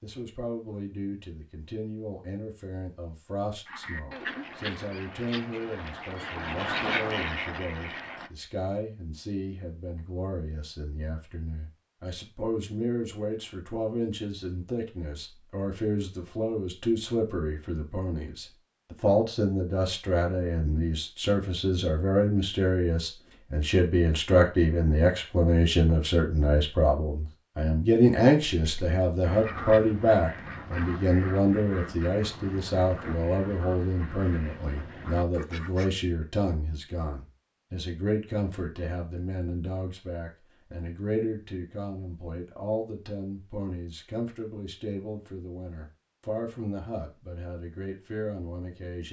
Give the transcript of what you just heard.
This was probably due to the continual interference of frost snow. Since I returned here, and especially yesterday and today, the sky and sea have been glorious in the afternoon. I suppose Meares waits for 12 inches in thickness, or fears the flow is too slippery for the ponies. The faults in the dust strata in these surfaces are very mysterious and should be instructive in the explanation of certain ice problems. I am getting anxious to have the hut party back and begin to wonder if the ice to the south will ever hold in permanently, now that the glacier tongue has gone. It is a great comfort to have the men and dogs back, and a greater to contemplate all the 10 ponies comfortably stabled for the winter. Far from the hut, but had a great fear on one occasion